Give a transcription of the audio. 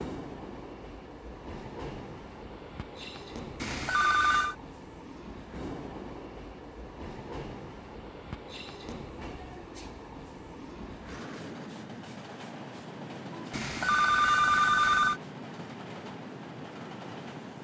(no speech)